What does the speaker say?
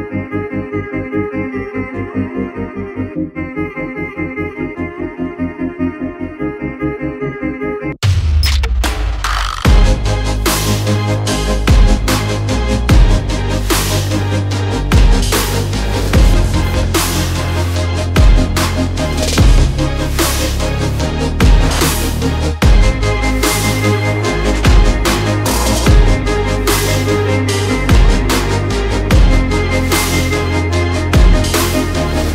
(no speech)